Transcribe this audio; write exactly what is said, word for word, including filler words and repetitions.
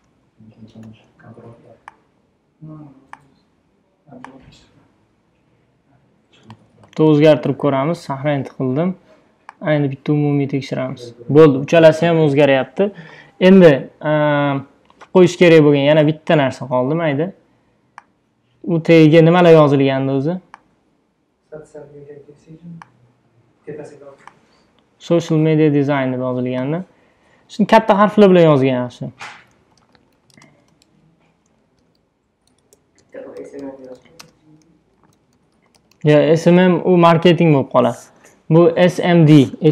Intentamos controlar. Bitta o'zgartirib ko'ramiz. Saqlanib qildim. Ayni bitta umumiy tekshiramiz. Bo'ldi, uchalasi ham o'zgaryapti. Endi qilib qo'yish kerak bo'lgan yana bitta narsa qoldi, mayda. U tagiga nimalar yozilgandi o'zi? Social media design deb yozilgandi. Shuni katta harflar bilan yozgan yaxshi. Ya, S M M u marketing bo'lib qoladi. Bu S M D